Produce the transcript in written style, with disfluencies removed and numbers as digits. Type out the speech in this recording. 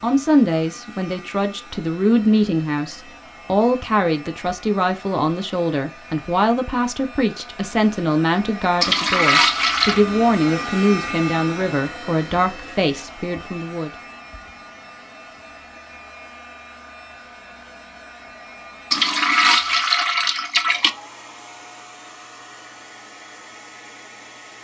On Sundays, when they trudged to the rude meeting house, all carried the trusty rifle on the shoulder, and while the pastor preached, a sentinel mounted guard at the door to give warning if canoes came down the river or a dark face peered from the wood.